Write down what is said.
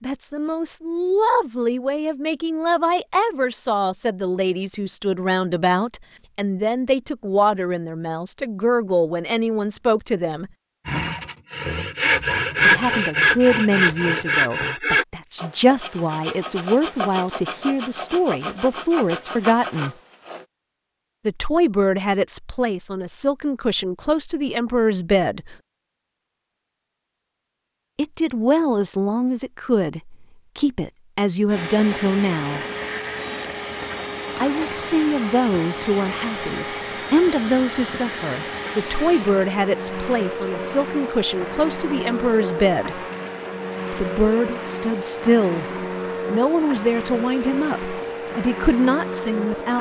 "That's the most lovely way of making love I ever saw," said the ladies who stood round about, and then they took water in their mouths to gurgle when anyone spoke to them. It happened a good many years ago, but that's just why it's worthwhile to hear the story before it's forgotten. The toy bird had its place on a silken cushion close to the emperor's bed. It did well as long as it could. Keep it as you have done till now. I will sing of those who are happy and of those who suffer. The toy bird had its place on a silken cushion close to the emperor's bed. The bird stood still. No one was there to wind him up, and he could not sing without